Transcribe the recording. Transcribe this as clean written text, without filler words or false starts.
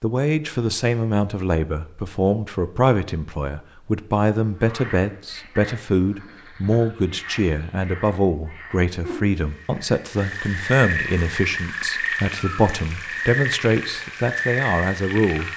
The wage for the same amount of labour performed for a private employer would buy them better beds, better food, more good cheer, and above all, greater freedom. Glance at the confirmed inefficients at the bottom demonstrates that they are, as a rule,